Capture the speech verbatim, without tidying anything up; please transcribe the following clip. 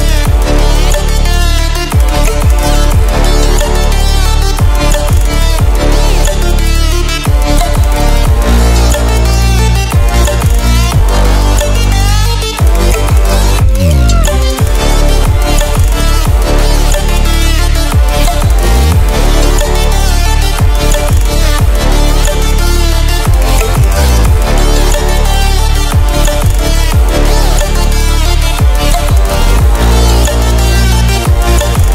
(no speech)